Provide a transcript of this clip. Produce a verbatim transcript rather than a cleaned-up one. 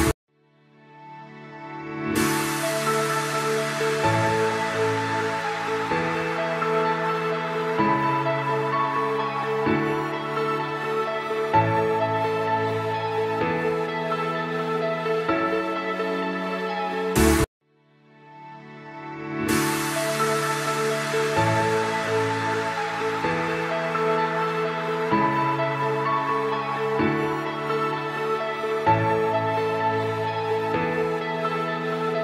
(no speech)